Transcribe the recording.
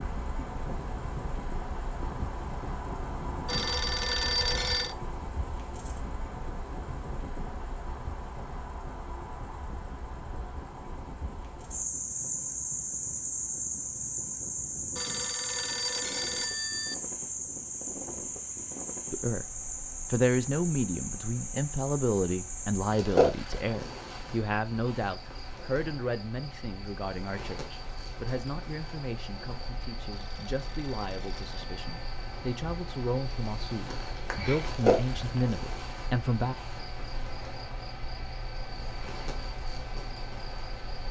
Earth, for there is no medium between infallibility and liability to err. You have, no doubt, heard and read many things regarding our Church, but has not your information come from teachers justly liable to suspicion? They traveled to Rome from Mosul, built from the ancient Nineveh, and from Babylon.